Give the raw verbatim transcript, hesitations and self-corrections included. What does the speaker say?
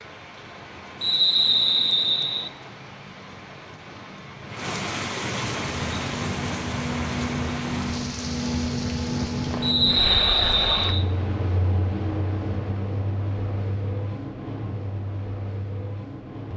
(no speech)